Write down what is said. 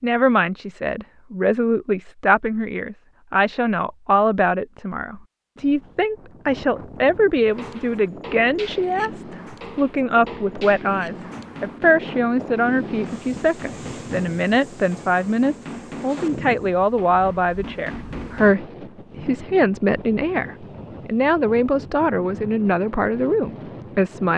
"Never mind," she said, resolutely stopping her ears. "I shall know all about it tomorrow." "Do you think I shall ever be able to do it again?" she asked, looking up with wet eyes. At first she only stood on her feet a few seconds, then a minute, then 5 minutes, holding tightly all the while by the chair. His hands met in air, and now the Rainbow's Daughter was in another part of the room. A smile